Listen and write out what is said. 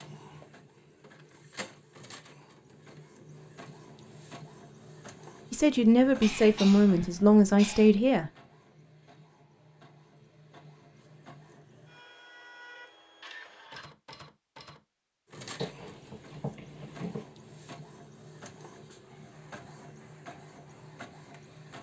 You said you'd never be safe a moment as long as I stayed here.